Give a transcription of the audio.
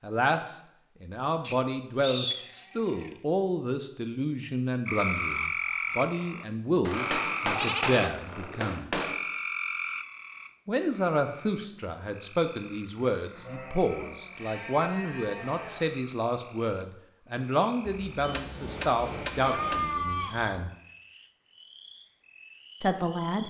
Alas, in our body dwells still all this delusion and blundering. Body and will have it dare become. When Zarathustra had spoken these words, he paused, like one who had not said his last word, and long did he balance the staff doubtfully in his hand. Said the lad,